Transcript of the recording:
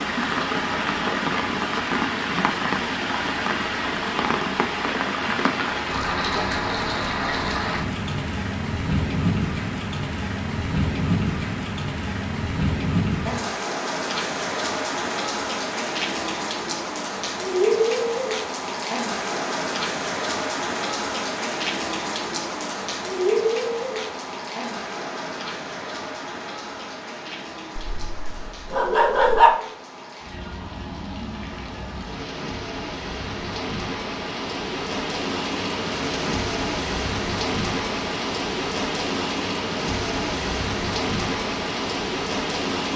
(no speech)